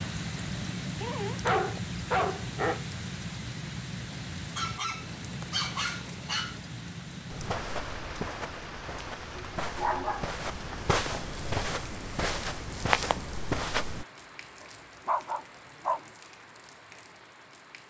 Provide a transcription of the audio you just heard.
(no speech)